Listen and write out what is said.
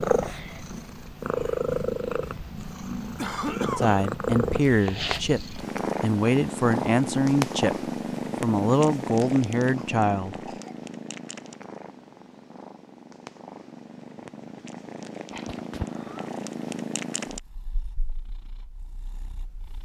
Sighed and peered, chipped, and waited for an answering chip from a little golden-haired child.